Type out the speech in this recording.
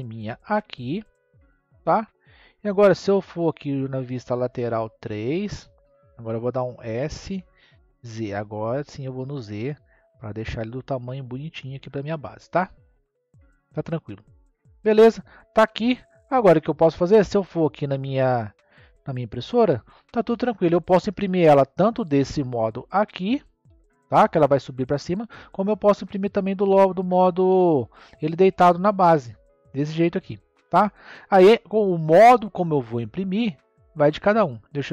minha aqui, tá? E agora se eu for aqui na vista lateral 3, agora eu vou dar um S, Z. Agora sim eu vou no Z para deixar ele do tamanho bonitinho aqui para minha base, tá? Tá tranquilo. Beleza, tá aqui. Agora o que eu posso fazer, se eu for aqui na minha impressora, tá tudo tranquilo. Eu posso imprimir ela tanto desse modo aqui, tá? Que ela vai subir para cima, como eu posso imprimir também do modo ele deitado na base, desse jeito aqui, tá? Aí com o modo como eu vou imprimir vai de cada um. Deixa